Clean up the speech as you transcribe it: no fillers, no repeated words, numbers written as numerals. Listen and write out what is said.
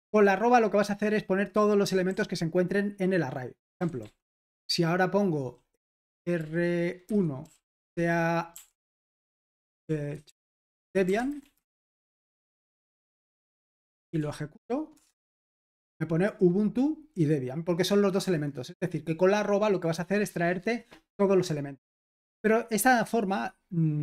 Con la arroba lo que vas a hacer es poner todos los elementos que se encuentren en el array. Por ejemplo, si ahora pongo R1 sea Debian y lo ejecuto, me pone Ubuntu y Debian, porque son los dos elementos. Es decir, que con la arroba lo que vas a hacer es traerte todos los elementos. Pero esta forma